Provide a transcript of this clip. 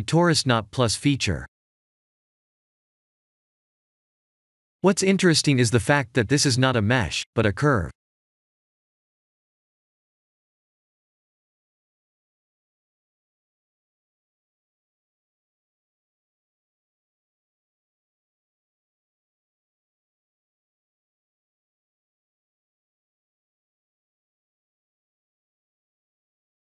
Taurus Knot Plus feature. What's interesting is the fact that this is not a mesh, but a curve.